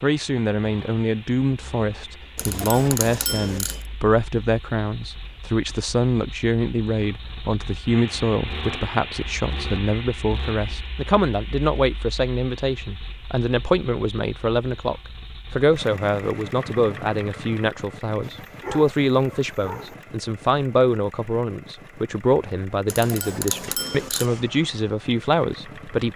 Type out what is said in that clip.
Very soon there remained only a doomed forest, with long bare stems, bereft of their crowns, through which the sun luxuriantly rayed onto the humid soil which perhaps its shots had never before caressed. The Commandant did not wait for a second invitation, and an appointment was made for 11 o'clock. Fragoso, however, was not above adding a few natural flowers, 2 or 3 long fish bones, and some fine bone or copper ornaments, which were brought him by the dandies of the district. Mixed some of the juices of a few flowers, but he